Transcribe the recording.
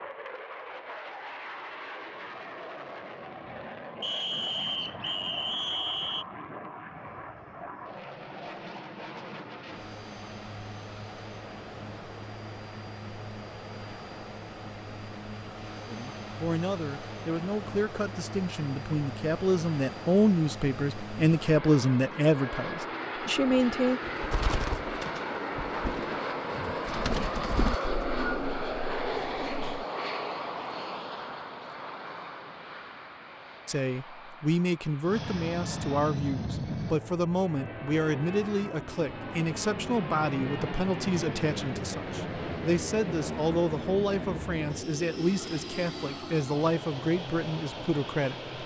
For another, there was no clear-cut distinction between the capitalism that owned newspapers and the capitalism that advertised. She maintained say, we may convert the mass to our views, but for the moment we are admittedly a clique, an exceptional body with the penalties attaching to such. They said this although the whole life of France is at least as Catholic as the life of Great Britain is plutocratic.